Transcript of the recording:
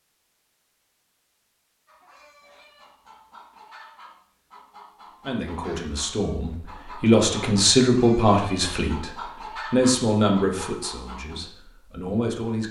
And then caught in the storm, he lost a considerable part of his fleet, no small number of foot soldiers, and almost all his